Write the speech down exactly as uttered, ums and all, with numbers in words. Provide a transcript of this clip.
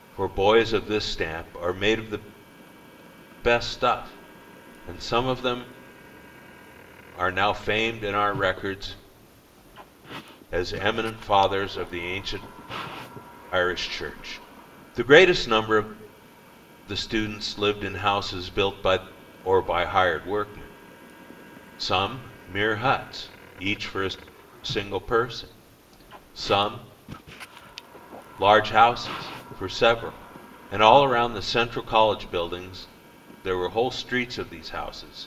for boys of this stamp are made of the best stuff, and some of them are now famed in our records as eminent fathers of the ancient Irish Church. The greatest number of the students lived in houses built by or by hired workmen. Some mere huts, each for a single person. Some large houses for several. And all around the central college buildings there were whole streets of these houses,